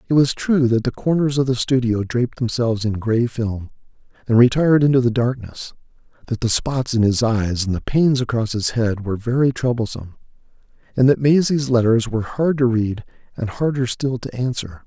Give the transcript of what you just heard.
It was true that the corners of the studio draped themselves in gray film and retired into the darkness, that the spots in his eyes and the pains across his head were very troublesome, and that Maisie's letters were hard to read and harder still to answer.